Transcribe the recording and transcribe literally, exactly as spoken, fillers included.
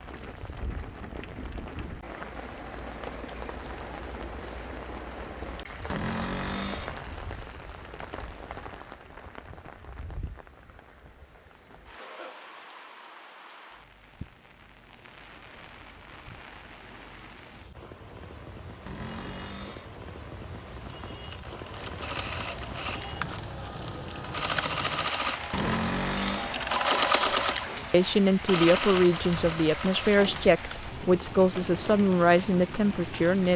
into the upper regions of the atmosphere is checked, which causes a sudden rise in the temperature